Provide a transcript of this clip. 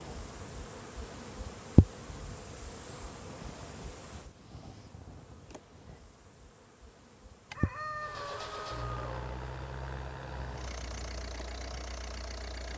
(no speech)